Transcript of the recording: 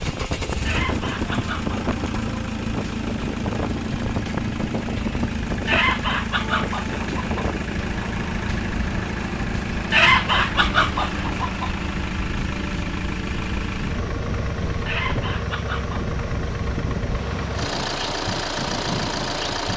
(no speech)